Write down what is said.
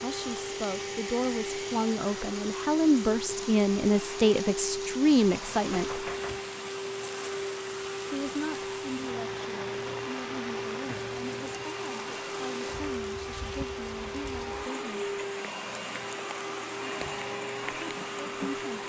As she spoke, the door was flung open, and Helen burst in a state of extreme excitement. She was not intellectual, nor even alert, and it was odd that by returning she should give the idea of business. But her content